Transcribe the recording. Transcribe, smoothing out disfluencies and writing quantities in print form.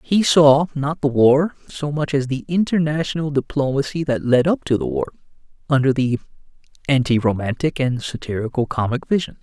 He saw not the war so much as the international diplomacy that led up to the war, under the anti-romantic and satirical comic vision.